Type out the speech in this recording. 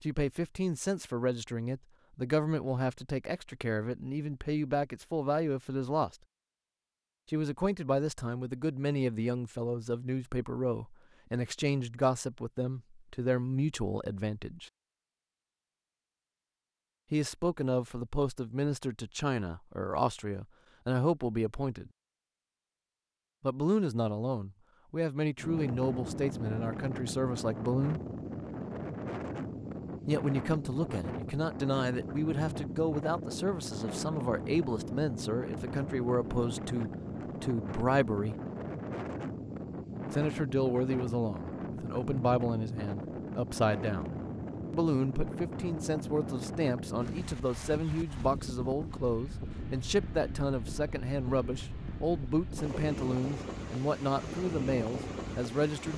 If you pay 15 cents for registering it, the government will have to take extra care of it and even pay you back its full value if it is lost. She was acquainted by this time with a good many of the young fellows of Newspaper Row, and exchanged gossip with them to their mutual advantage. He is spoken of for the post of Minister to China, or Austria, and I hope will be appointed. But Balloon is not alone. We have many truly noble statesmen in our country's service like Balloon. Yet when you come to look at it, you cannot deny that we would have to go without the services of some of our ablest men, sir, if the country were opposed to bribery. Senator Dilworthy was alone, with an open Bible in his hand, upside down. Balloon put 15 cents worth of stamps on each of those 7 huge boxes of old clothes, and shipped that ton of second-hand rubbish, old boots and pantaloons, and what not through the mails, as registered